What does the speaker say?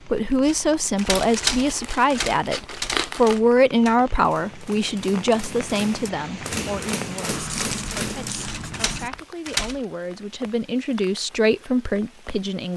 But who is so simple as to be surprised at it? For were it in our power, we should do just the same to them, or even worse. Are practically the only words which have been introduced straight from Pidgin English.